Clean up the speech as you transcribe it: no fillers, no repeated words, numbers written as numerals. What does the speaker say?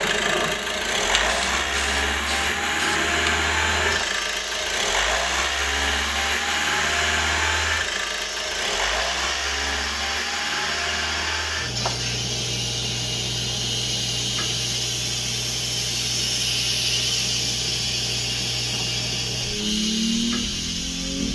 (no speech)